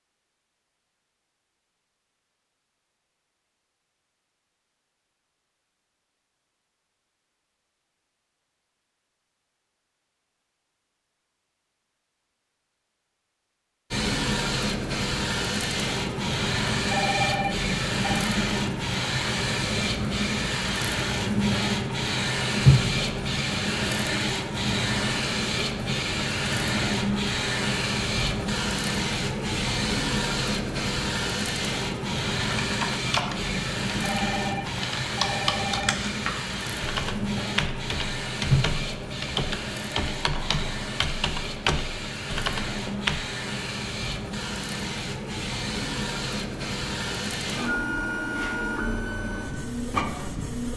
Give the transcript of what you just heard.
(no speech)